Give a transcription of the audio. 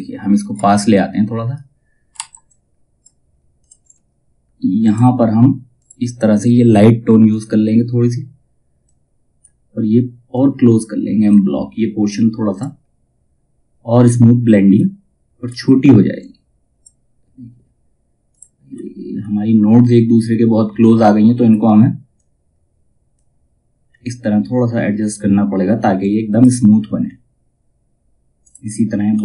हम इसको पास ले आते हैं थोड़ा सा, यहां पर हम इस तरह से ये लाइट टोन यूज कर लेंगे थोड़ी सी, और ये और क्लोज कर लेंगे हम ब्लॉक, ये पोर्शन थोड़ा सा और स्मूथ ब्लेंडिंग और छोटी हो जाएगी। हमारी नोड्स एक दूसरे के बहुत क्लोज आ गई हैं, तो इनको हमें इस तरह थोड़ा सा एडजस्ट करना पड़ेगा ताकि ये एकदम स्मूथ बने। इसी तरह